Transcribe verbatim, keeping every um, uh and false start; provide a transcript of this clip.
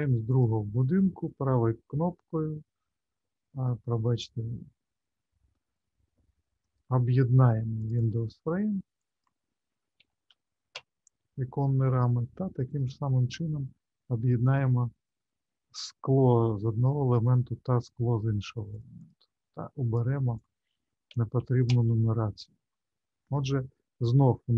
З другого будинку правою кнопкою, а, пробачте, об'єднаємо Windows Frame, віконні рами, та таким ж самим чином об'єднаємо скло з одного елементу та скло з іншого елементу. Та оберемо непотрібну нумерацію. Отже, знов